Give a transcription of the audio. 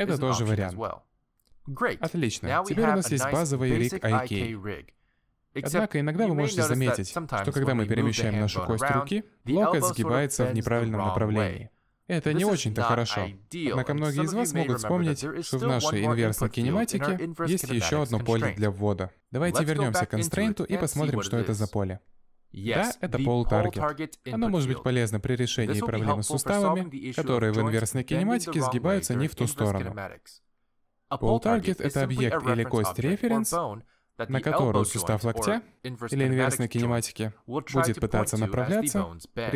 Это тоже вариант. Отлично. Теперь у нас есть базовый риг IK. Однако иногда вы можете заметить, что когда мы перемещаем нашу кость руки, локоть сгибается в неправильном направлении. Это не очень-то хорошо. Однако многие из вас могут вспомнить, что в нашей инверсной кинематике есть еще одно поле для ввода. Давайте вернемся к констрейнту и посмотрим, что это за поле. Да, это pole target. Оно может быть полезно при решении проблемы с суставами, которые в инверсной кинематике сгибаются не в ту сторону. Pole target — это объект или кость референс, на которую сустав локтя или инверсной кинематики будет пытаться направляться